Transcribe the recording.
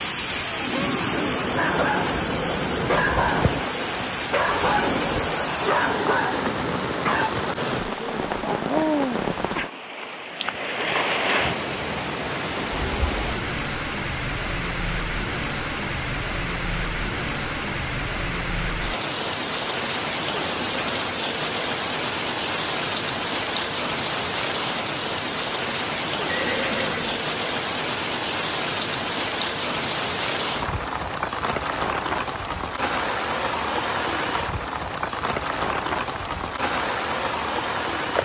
(no speech)